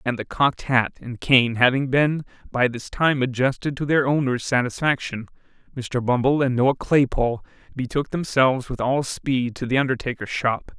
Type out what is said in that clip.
and the cocked hat and cane having been, by this time, adjusted to their owner's satisfaction, Mr. Bumble and Noah Claypole betook themselves with all speed to the undertaker's shop.